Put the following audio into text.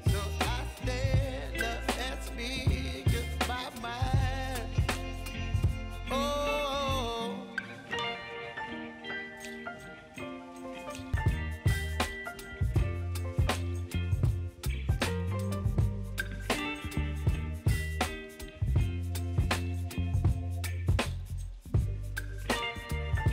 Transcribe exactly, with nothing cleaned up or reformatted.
So I stand up and speak my mind. Oh,